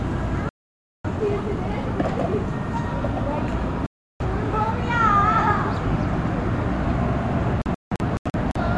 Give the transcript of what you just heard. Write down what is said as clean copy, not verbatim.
(no speech)